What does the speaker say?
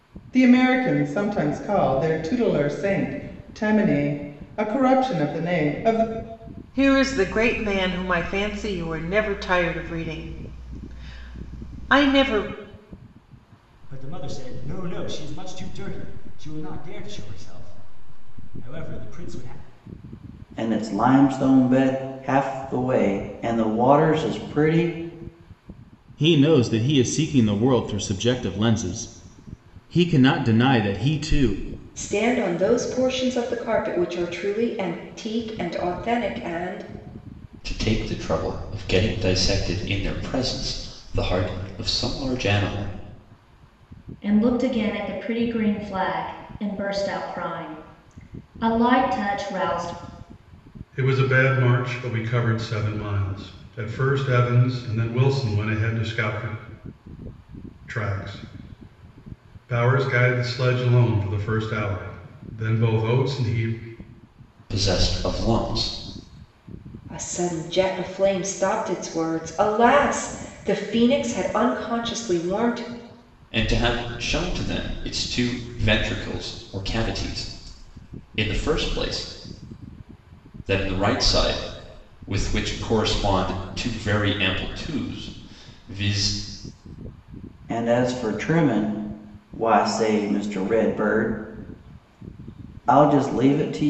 The Americans sometimes call their tutelar saint Tammany, a corruption of the name of the... Here is the great man whom I fancy you are never tired of reading. But the mother said, no, she is much too dirty. She will not dare to show herself. However, the prince would have... And its limestone bed half the way, and the waters as pretty. He knows that he is seeking the world through subjective lenses. He cannot deny that he, too, stand on those portions of the carpet which are truly antique and authentic, and to take the trouble of getting dissected in their presence the heart of some large animal. And looked again at the pretty green flag, and burst out crying. A light touch roused him. It was a bad march, but we covered 7 miles. At first Evans and then Wilson went ahead to scout for tracks. Bowers guided the sledge alone for the first hour. Then both Oates and he, possessed of lungs. A sudden jet of flame stopped its words. Alas! The phoenix had unconsciously warmed, and to have shown to them its 2 ventricles or cavities. In the first place, that in the right side, with which correspond 2 very ample tubes, viz. And as for Truman, why, say, Mr. Redbird, I'll just leave it to you.